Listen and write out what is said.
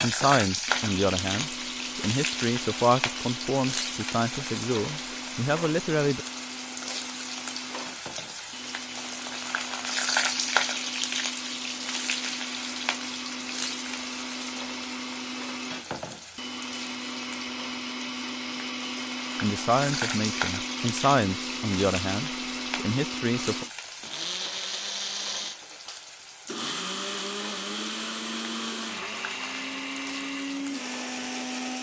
In science, on the other hand, in history, so far as it conforms to scientific law, we have a literary in the science of nature. In science, on the other hand, in history, so far